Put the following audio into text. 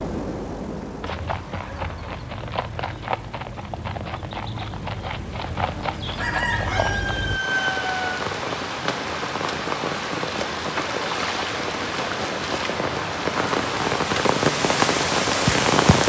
(no speech)